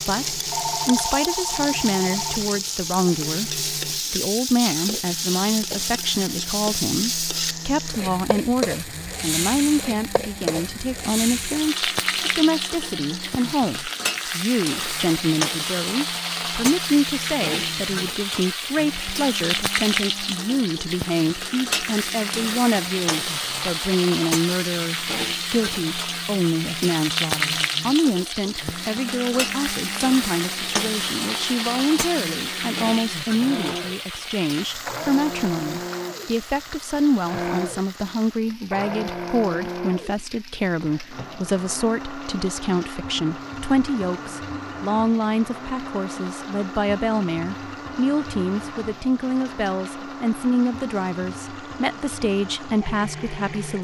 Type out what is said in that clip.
But, in spite of his harsh manner towards the wrongdoer, the old man, as the miners affectionately called him, kept law and order, and the mining camp began to take on an appearance of domesticity and home. You, gentlemen of the jury, permit me to say that it would give me great pleasure to sentence you to be hanged, each and every one of you, for bringing in a murderer guilty only of manslaughter. On the instant, every girl was offered some kind of situation which she voluntarily and almost immediately exchanged for matrimony. The effect of sudden wealth on some of the hungry, ragged horde who infested Caribou was of a sort to discount fiction. 20 yokes, long lines of pack horses led by a bell mare, mule teams with a tinkling of bells and singing of the drivers, met the stage and passed with happy salutes.